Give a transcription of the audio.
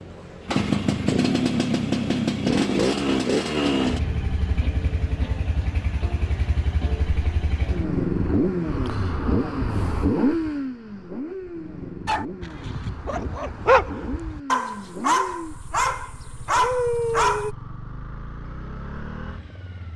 (no speech)